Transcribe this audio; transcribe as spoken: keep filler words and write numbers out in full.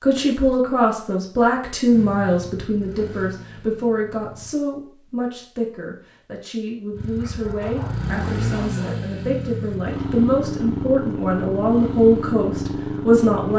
Could she pull across those black two miles between the Dippers before it got so much thicker that she would lose her way after sunset, and the Big Dipper light, the most important one along the whole coast, was not